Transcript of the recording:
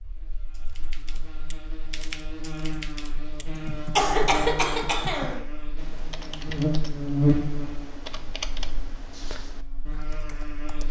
(no speech)